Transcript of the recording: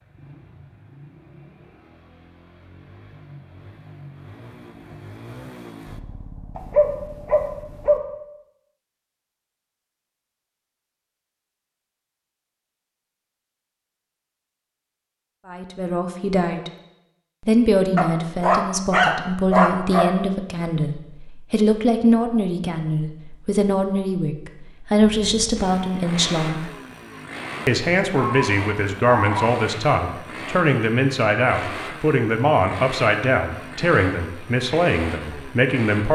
Bite whereof he died. Then Purina felt in his pocket and pulled out the end of a candle. It looked like an ordinary candle, with an ordinary wick, and it was just about an inch long. His hands were busy with his garments all this time, turning them inside out, putting them on upside down, tearing them, mislaying them, making them